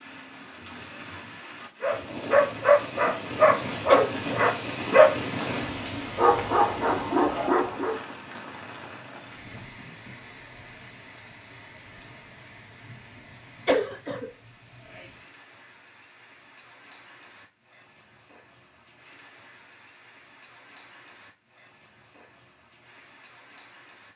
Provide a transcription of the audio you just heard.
(no speech)